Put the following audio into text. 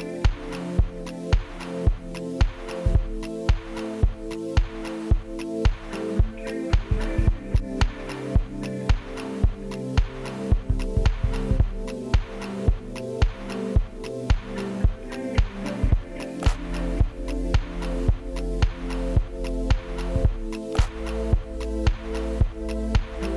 (no speech)